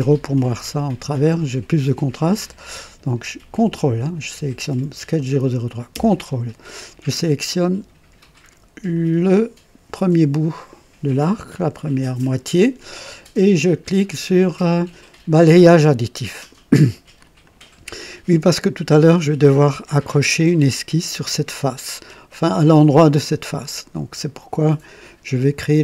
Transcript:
Pour voir ça en travers, j'ai plus de contraste. Donc, contrôle, je sélectionne Sketch 003, contrôle. Je sélectionne le premier bout de l'arc, la première moitié, et je clique sur balayage additif. Oui, parce que tout à l'heure, je vais devoir accrocher une esquisse sur cette face, enfin à l'endroit de cette face. Donc, c'est pourquoi je vais créer